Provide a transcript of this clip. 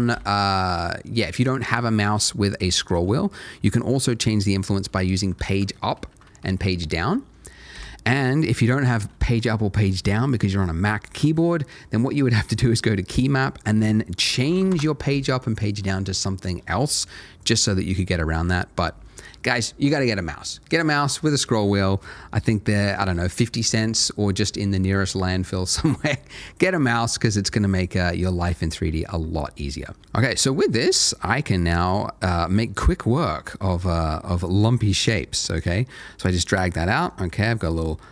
if you don't have a mouse with a scroll wheel, you can also change the influence by using page up and page down. And if you don't have page up or page down because you're on a Mac keyboard, then what you would have to do is go to key map and then change your page up and page down to something else just so that you could get around that. But guys, you got to get a mouse. Get a mouse with a scroll wheel. I think they're, I don't know, 50 cents or just in the nearest landfill somewhere. Get a mouse because it's going to make your life in 3D a lot easier. Okay, so with this, I can now make quick work of lumpy shapes, okay? So I just drag that out. Okay, I've got a little